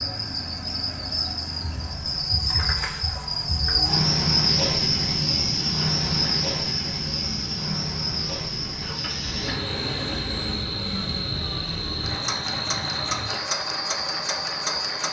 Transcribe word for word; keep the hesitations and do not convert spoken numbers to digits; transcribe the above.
(no speech)